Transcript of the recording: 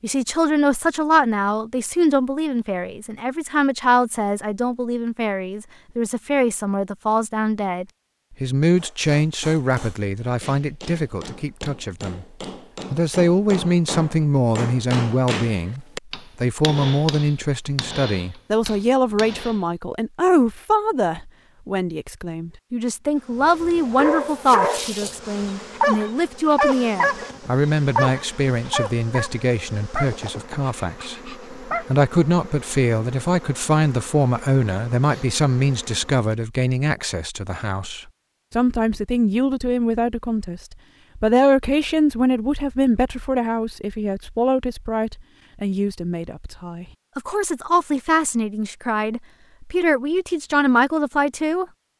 You see, children know such a lot now, they soon don't believe in fairies, and every time a child says, "I don't believe in fairies," there is a fairy somewhere that falls down dead. His moods change so rapidly that I find it difficult to keep touch of them, and as they always mean something more than his own well-being, they form a more than interesting study. There was a yell of rage from Michael, and "Oh, Father!" Wendy exclaimed. You just think lovely, wonderful thoughts, Peter exclaimed, and they lift you up in the air. I remembered my experience of the investigation and purchase of Carfax, and I could not but feel that if I could find the former owner, there might be some means discovered of gaining access to the house. Sometimes the thing yielded to him without a contest, but there were occasions when it would have been better for the house if he had swallowed his pride and used a made-up tie. Of course it's awfully fascinating, she cried. Peter, will you teach John and Michael to fly too?